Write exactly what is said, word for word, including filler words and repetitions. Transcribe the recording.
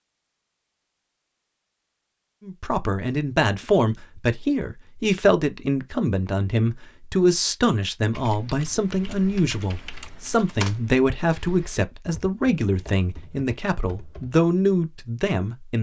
proper and in bad form, but here he felt it incumbent on him to astonish them all by something unusual, something they would have to accept as the regular thing in the capital, though new to them in